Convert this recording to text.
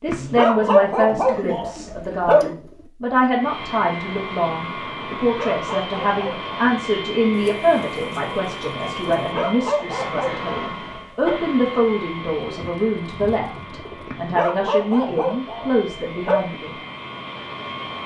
This then was my first glimpse of the garden, but I had not time to look long. The portress, after having answered in the affirmative my question as to whether her mistress was at home, opened the folding doors of a room to the left, and having ushered me in, closed them behind me.